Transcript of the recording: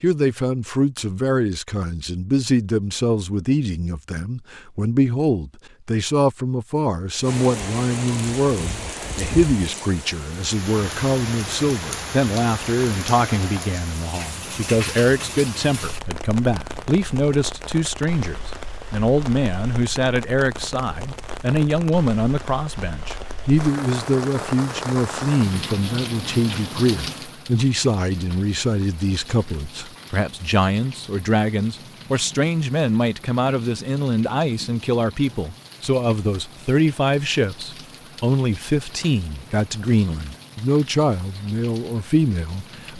Here they found fruits of various kinds, and busied themselves with eating of them, when, behold, they saw from afar, somewhat lying in the road, a hideous creature, as it were a column of silver. Then laughter and talking began in the hall, because Eric's good temper had come back. Leif noticed two strangers, an old man who sat at Eric's side, and a young woman on the crossbench. Neither is there refuge nor fleeing from that which he decreeth. And he sighed and recited these couplets. Perhaps giants or dragons or strange men might come out of this inland ice and kill our people. So of those 35 ships, only 15 got to Greenland. No child, male or female,